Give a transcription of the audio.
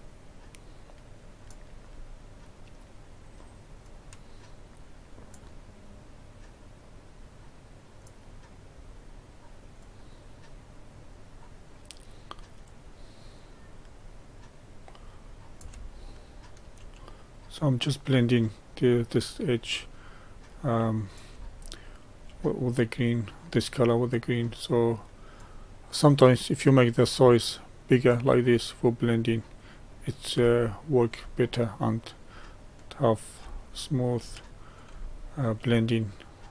So I'm just blending this edge with the green, this color with the green. So sometimes if you make the size bigger like this for blending, it's work better and have smooth blending